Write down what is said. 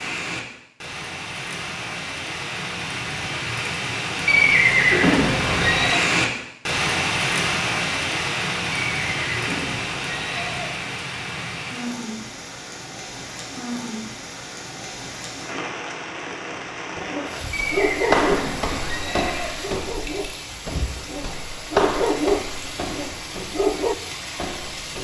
(no speech)